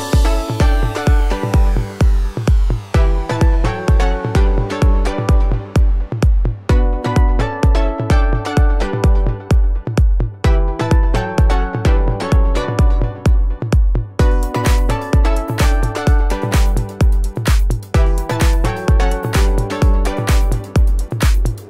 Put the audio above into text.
(no speech)